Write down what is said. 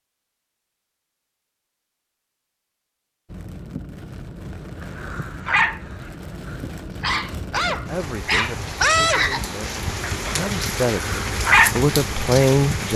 Everything that is aesthetic. It was a plain